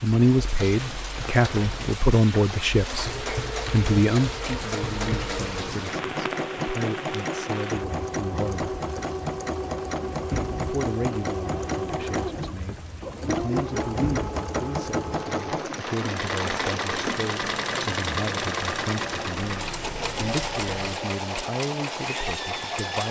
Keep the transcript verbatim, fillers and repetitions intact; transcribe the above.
The money was paid, the cattle were put on board the ships, and to the unspeakable relief of the citizens, the pirate fleet sailed away to New Harbour. Before the regular allotment of the shares was made, it commends a belief that these sailors were, according to their established trade, as inhabited by French buccaneers, and this delay was made entirely for the purpose of providing